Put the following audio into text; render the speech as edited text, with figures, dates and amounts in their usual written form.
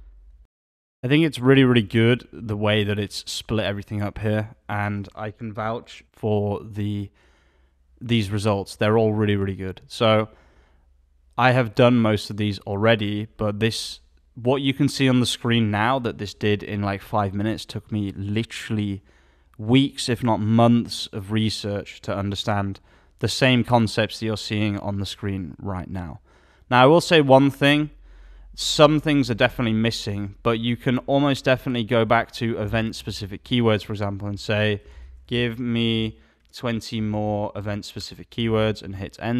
I think it's really, really good the way that it's split everything up here, and I can vouch for these results. They're all really, really good. So I have done most of these already, but what you can see on the screen now that this did in like 5 minutes took me literally weeks, if not months of research to understand the same concepts that you're seeing on the screen right now. Now, I will say one thing. Some things are definitely missing, but you can almost definitely go back to event-specific keywords, for example, and say, give me 20 more event-specific keywords and hit enter.